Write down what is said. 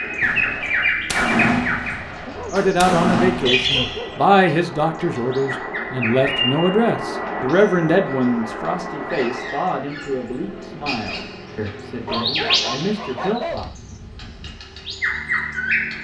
Started out on a vacation by his doctor's orders and left no address. The Reverend Edwin's frosty face thawed into a bleak smile. "Said Betty, and Mr. Philpott."